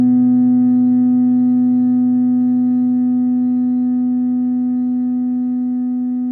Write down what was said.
(no speech)